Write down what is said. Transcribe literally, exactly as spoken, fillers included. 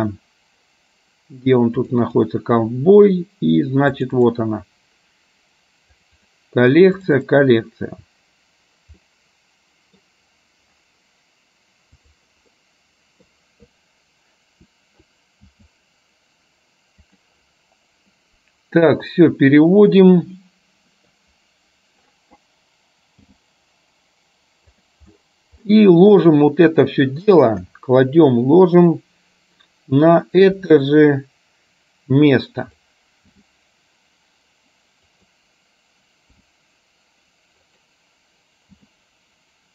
где он тут находится, ковбой, и значит вот она. Коллекция, коллекция. Так, все, переводим. И ложим вот это все дело, кладем, ложим на это же место.